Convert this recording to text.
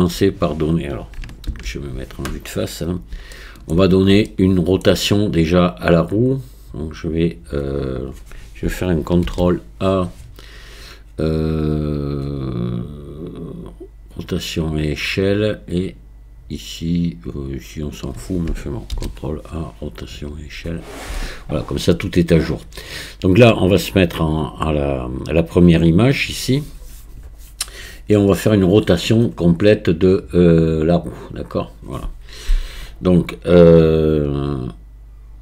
par donner, alors je vais me mettre en vue de face, hein. On va donner une rotation déjà à la roue, donc je vais faire un contrôle A, rotation à échelle, et ici on s'en fout, mais enfin bon, contrôle A, rotation à échelle, voilà, comme ça tout est à jour. Donc là on va se mettre à la première image ici, et on va faire une rotation complète de la roue, d'accord, voilà. Donc